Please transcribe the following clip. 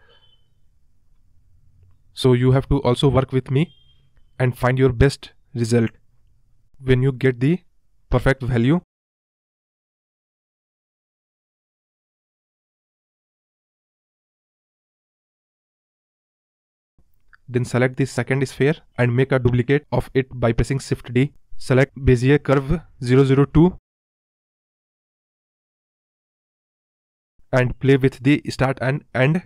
So you have to also work with me and find your best result. When you get the perfect value, then select the second sphere and make a duplicate of it by pressing Shift D. Select Bezier curve 002 and play with the start and end.